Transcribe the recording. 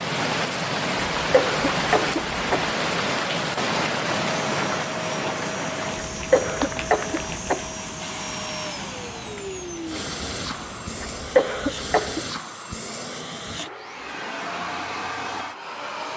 (no speech)